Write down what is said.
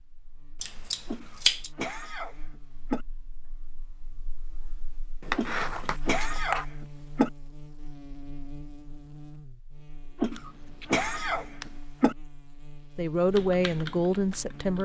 They rode away in the golden September